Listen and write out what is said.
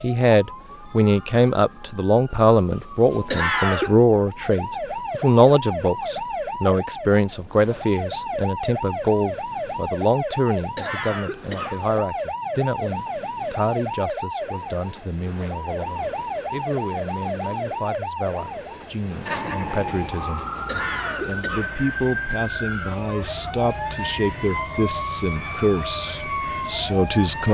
He had, when he came up to the Long Parliament, brought with him from his rural retreat little knowledge of books, no experience of great affairs, and a temper galled by the long tyranny of the government and of the hierarchy. Then at length tardy justice was done to the memory of Oliver. Everywhere men magnified his valour, genius, and patriotism, and the people passing by stopped to shake their fists and curse. So 'tis